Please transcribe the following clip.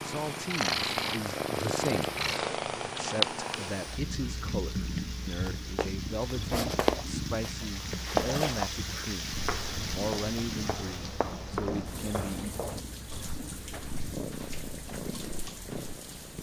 Saltese is the same, except that it is colored. There is a velvety, spicy, aromatic cream, more runny than green, so it can be eaten.